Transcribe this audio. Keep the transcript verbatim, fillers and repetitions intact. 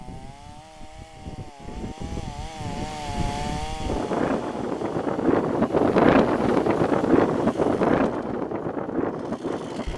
(no speech)